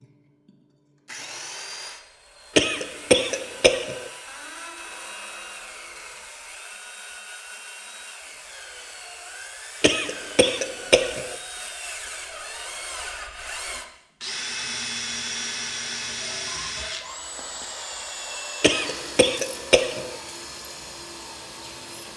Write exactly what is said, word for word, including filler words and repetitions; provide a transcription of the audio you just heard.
(no speech)